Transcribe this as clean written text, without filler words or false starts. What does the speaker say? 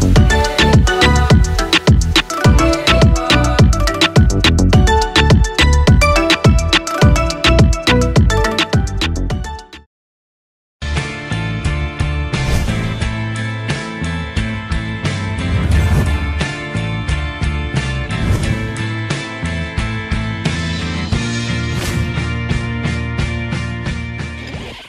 (no speech)